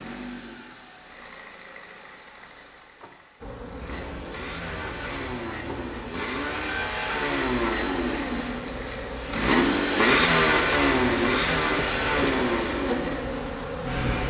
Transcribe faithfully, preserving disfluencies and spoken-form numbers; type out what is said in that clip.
(no speech)